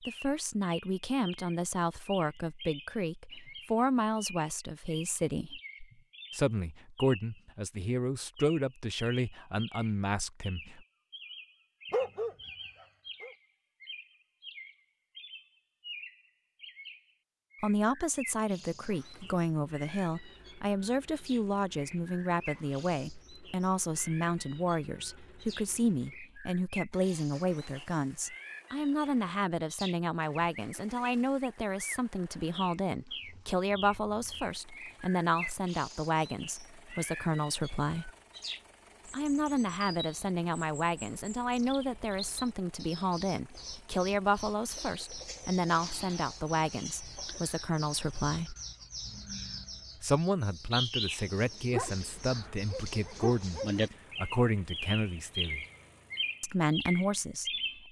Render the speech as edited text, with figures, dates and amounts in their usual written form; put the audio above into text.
The first night we camped on the South Fork of Big Creek, 4 miles west of Hays City. Suddenly, Gordon, as the hero, strode up to Shirley and unmasked him. On the opposite side of the creek, going over the hill, I observed a few lodges moving rapidly away, and also some mounted warriors who could see me and who kept blazing away with their guns. I am not in the habit of sending out my wagons until I know that there is something to be hauled in. Kill your buffaloes first, and then I'll send out the wagons, was the colonel's reply. I am not in the habit of sending out my wagons until I know that there is something to be hauled in. Kill your buffaloes first, and then I'll send out the wagons, was the colonel's reply. Someone had planted a cigarette case and stubbed to implicate Gordon, according to Kennedy's theory. Men and horses.